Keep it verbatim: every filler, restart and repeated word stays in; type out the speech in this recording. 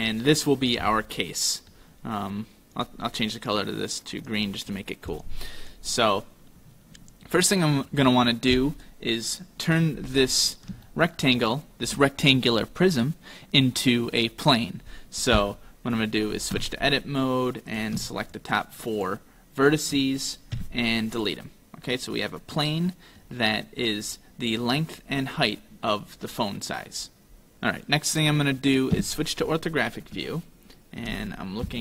and this will be our case. Um, I'll, I'll change the color to this to green just to make it cool. So first thing I'm going to want to do is turn this rectangle, this rectangular prism, into a plane. So what I'm going to do is switch to edit mode and select the top four vertices and delete them. Okay, so we have a plane that is the length and height of the phone size. Alright, next thing I'm going to do is switch to orthographic view, and I'm looking